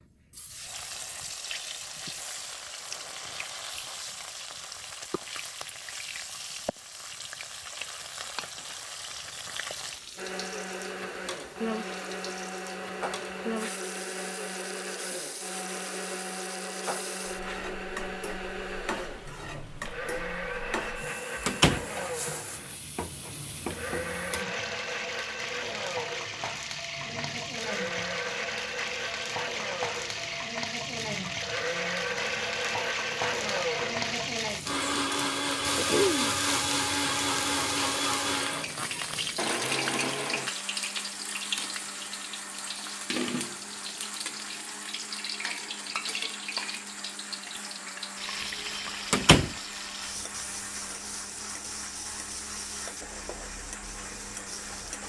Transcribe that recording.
(no speech)